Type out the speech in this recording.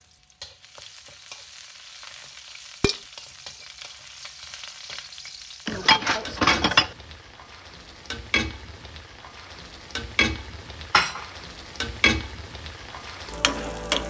(no speech)